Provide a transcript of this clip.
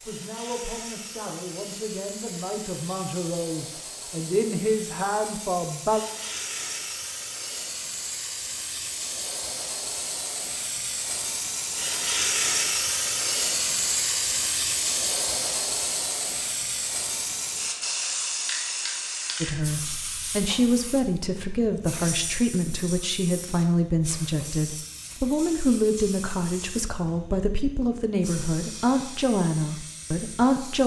was now upon the saddle once again the Knight of Monterose, and in his hand for her, and she was ready to forgive the harsh treatment to which she had finally been subjected. The woman who lived in the cottage was called by the people of the neighborhood Aunt Joanna.